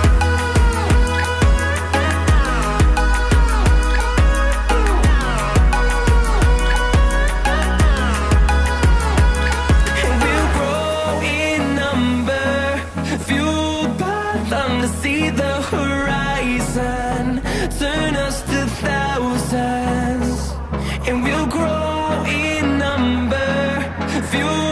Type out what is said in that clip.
See the horizon, turn us to thousands, and we'll grow in number.